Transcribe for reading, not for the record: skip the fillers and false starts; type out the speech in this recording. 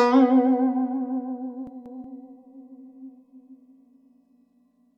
(no speech)